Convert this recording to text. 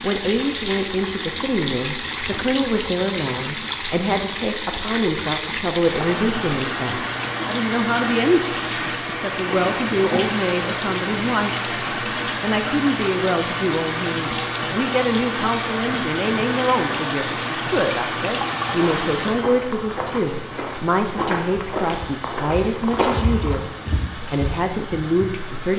When Ames went into the sitting room, the Colonel was there alone, and had to take upon himself the trouble of introducing himself. I didn't know how to be anything except a well-to-do old maid or somebody's wife. And I couldn't be a well-to-do old maid. We get a new councilman and they name their own figure. Good, I said. You may take my word for this, too. My sister hates Crosby quite as much as you do, and it hasn't been moved for